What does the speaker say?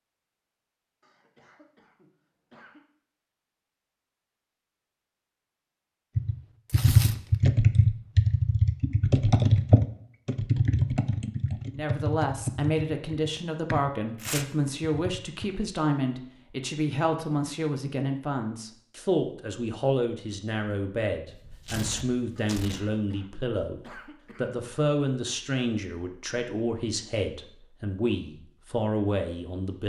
Nevertheless, I made it a condition of the bargain that if Monsieur wished to keep his diamond, it should be held till Monsieur was again in funds. Thought as we hollowed his narrow bed and smoothed down his lonely pillow, that the foe and the stranger would tread o'er his head, and we far away on the billow.